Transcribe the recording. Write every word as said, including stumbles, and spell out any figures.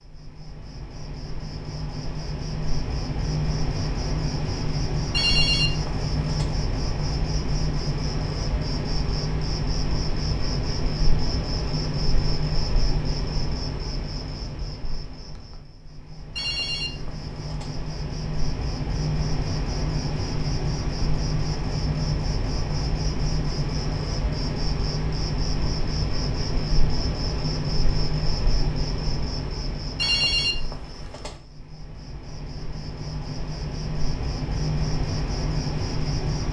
(no speech)